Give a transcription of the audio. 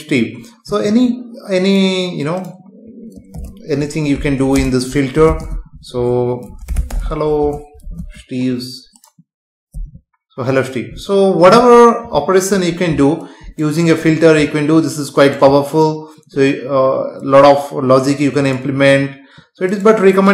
Steve. So any you know, anything you can do in this filter. So hello Steve's. So hello Steve. So whatever operation you can do using a filter, you can do. This is quite powerful. So a lot of logic you can implement. So it is but recommended